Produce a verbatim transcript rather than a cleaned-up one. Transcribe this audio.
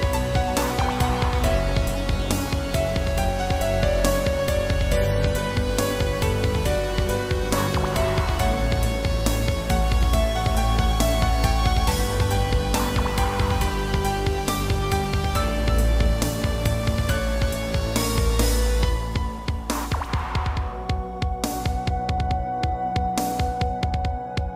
(no speech)